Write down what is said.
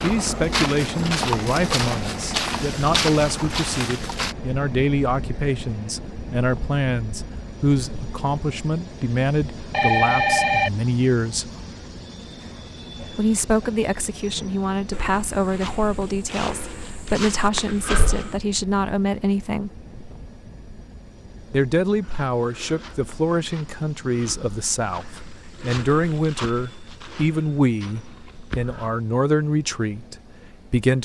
These speculations were rife among us, yet not the less we proceeded in our daily occupations and our plans, whose accomplishment demanded the lapse of many years. When he spoke of the execution, he wanted to pass over the horrible details, but Natasha insisted that he should not omit anything. Their deadly power shook the flourishing countries of the South, and during winter, even we, in our northern retreat, began